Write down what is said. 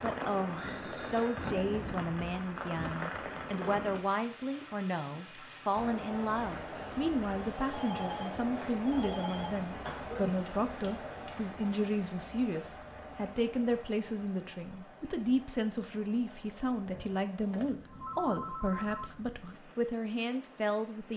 But oh, those days when a man is young, and whether wisely or no, fallen in love. Meanwhile, the passengers and some of the wounded among them, Colonel Proctor, whose injuries were serious, had taken their places in the train. With a deep sense of relief, he found that he liked them all, perhaps but one. With her hands filled with the